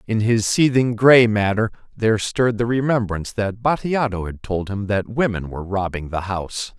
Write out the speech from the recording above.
In his seething gray matter there stirred the remembrance that Battiato had told him that women were robbing the house.